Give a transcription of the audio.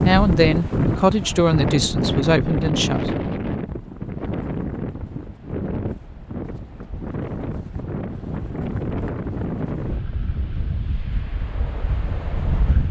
Now and then, a cottage door in the distance was opened and shut.